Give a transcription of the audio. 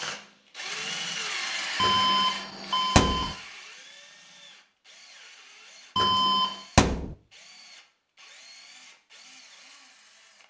(no speech)